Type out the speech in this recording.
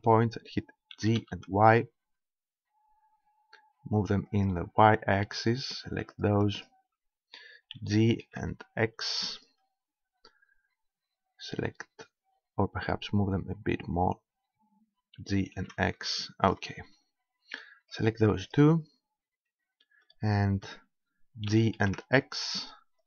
points and hit G and Y. Move them in the Y axis, select those, G and X, select, or perhaps move them a bit more, G and X, okay. Select those two, and G and X,